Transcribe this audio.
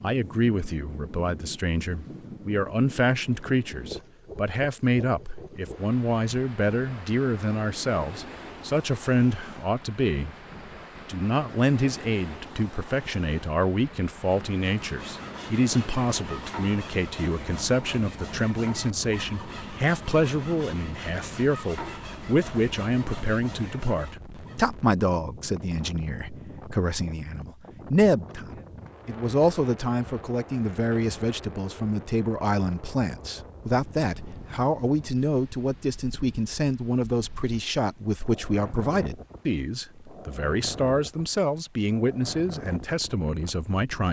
"I agree with you," replied the stranger. "We are unfashioned creatures, but half made up. If one wiser, better, dearer than ourselves, such a friend ought to be, do not lend his aid to perfectionate our weak and faulty natures, it is impossible to communicate to you a conception of the trembling sensation, half pleasurable and half fearful, with which I am preparing to depart." "Top, my dog," said the engineer, caressing the animal. "Neb, Top." It was also the time for collecting the various vegetables from the Tabor Island plants. Without that, how are we to know to what distance we can send one of those pretty shot with which we are provided? These, the very stars themselves, being witnesses and testimonies of my triumph.